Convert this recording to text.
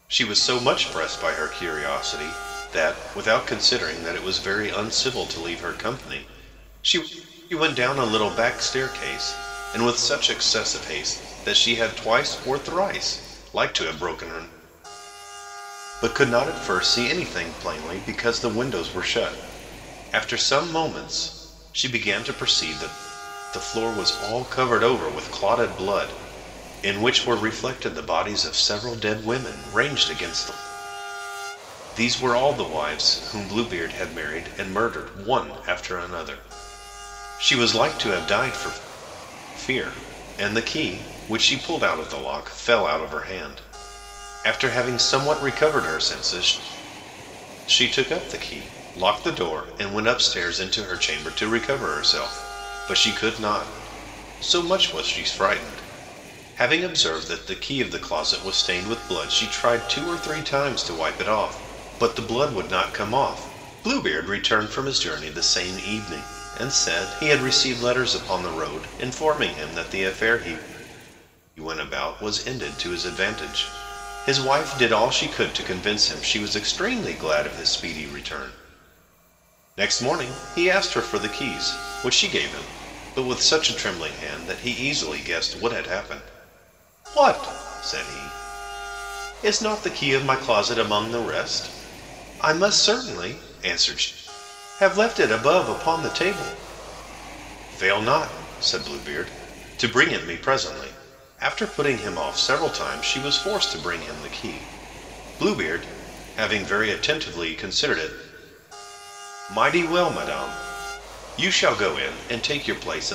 She was so much pressed by her curiosity, that, without considering that it was very uncivil to leave her company, she went down a little back staircase, and with such excessive haste that she had twice or thrice like to have broken her, but could not at first see anything plainly because the windows were shut. After some moments, she began to perceive that the floor was all covered over with clotted blood, in which were reflected the bodies of several dead women ranged against them. These were all the wives whom Bluebeard had married and murdered one after another. She was like to have died for fear, and the key, which she pulled out of the lock, fell out of her hand. After having somewhat recovered her senses, she took up the key, locked the door, and went upstairs into her chamber to recover herself. But she could not, so much was she frightened. Having observed that the key of the closet was stained with blood, she tried 2 or 3 times to wipe it off, but the blood would not come off. Bluebeard returned from his journey the same evening, and said he had received letters upon the road, informing him that the affair he went about was ended to his advantage. His wife did all she could to convince him she was extremely glad of his speedy return. Next morning he asked her for the keys, which she gave him, but with such a trembling hand that he easily guessed what had happened. "What?" said he. "Is not the key of my closet among the rest?" "I must certainly," answered she, "have left it above upon the table." "Fail not," said Bluebeard, "to bring it me presently." After putting him off several times, she was forced to bring him the key. Bluebeard, having very attentively considered it, "Mighty well, madame. You shall go in and take your place